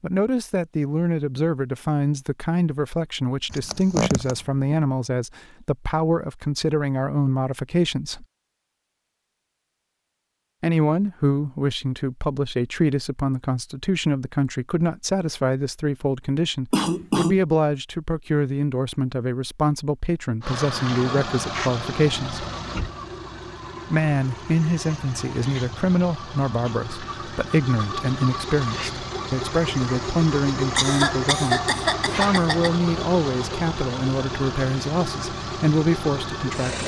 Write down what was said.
But notice that the learned observer defines the kind of reflection which distinguishes us from the animals as the power of considering our own modifications. Anyone who, wishing to publish a treatise upon the constitution of the country, could not satisfy this threefold condition, would be obliged to procure the endorsement of a responsible patron possessing the requisite qualifications. Man, in his infancy, is neither criminal nor barbarous, but ignorant and inexperienced. The expression of a plundering and tyrannical government. The farmer will need always capital in order to repair his losses, and will be forced to contract